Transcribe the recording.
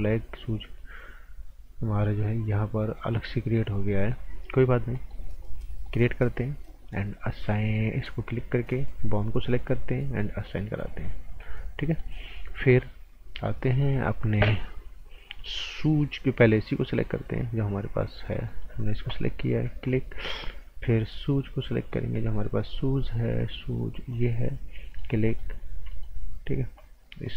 Black shoes हमारा जो है यहाँ पर अलग से क्रिएट हो गया है। कोई बात नहीं, क्रिएट करते हैं एंड असाइन, इसको क्लिक करके बॉम्ब को सिलेक्ट करते हैं एंड असाइन कराते हैं। ठीक है, फिर आते हैं अपने शूज के, पहले इसी को सिलेक्ट करते हैं जो हमारे पास है, हमने इसको सिलेक्ट किया है, क्लिक, फिर शूज को सिलेक्ट करेंगे जो हमारे पास शूज है, शूज ये है, क्लिक। ठीक है,